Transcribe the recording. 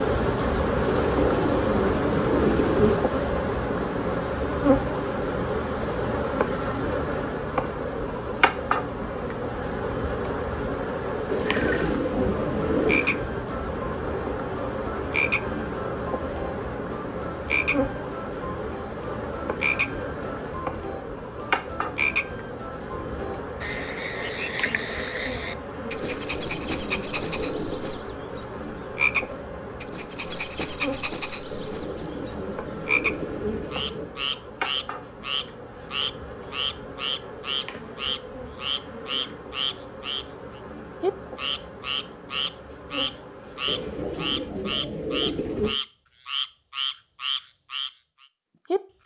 Hip.